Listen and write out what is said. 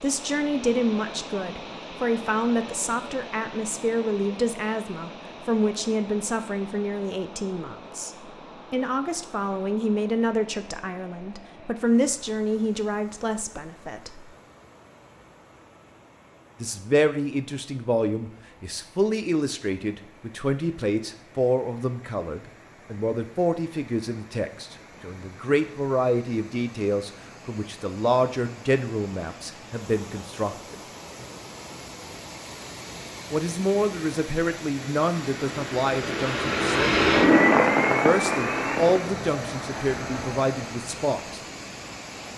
This journey did him much good, for he found that the softer atmosphere relieved his asthma, from which he had been suffering for nearly 18 months. In August following, he made another trip to Ireland, but from this journey he derived less benefit. This very interesting volume is fully illustrated with 20 plates, 4 of them colored, and more than 40 figures in the text, showing the great variety of details from which the larger general maps have been constructed. What is more, there is apparently none that does not lie at the junction of circles. Conversely, all the junctions appear to be provided with spots.